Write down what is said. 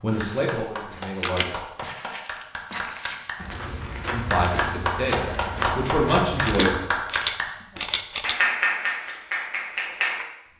When the slave holders made a large in 5 to 6 days, which were much enjoyed.